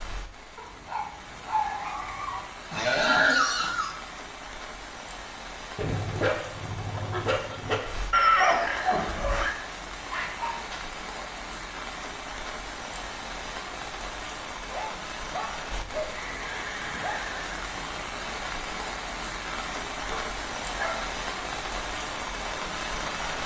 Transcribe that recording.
(no speech)